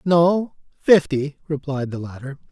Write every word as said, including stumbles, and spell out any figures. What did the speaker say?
"No, fifty," replied the latter.